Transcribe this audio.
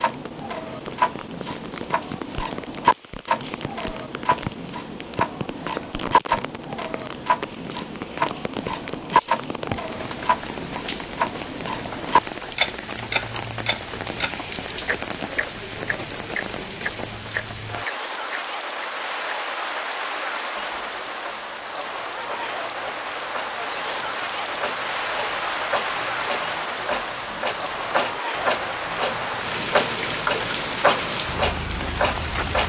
(no speech)